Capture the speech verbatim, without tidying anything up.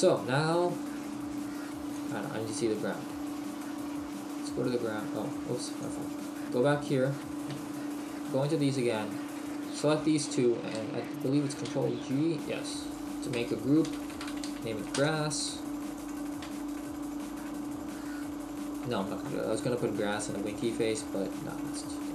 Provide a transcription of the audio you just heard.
So now, I, don't know, I need to see the ground. Let's go to the ground. Oh, oops, my phone. Go back here. Go into these again. Select these two, and I believe it's Control G. Yes, to make a group. Name it grass. No, I'm not gonna do that. I was gonna put grass and a winky face, but no, it's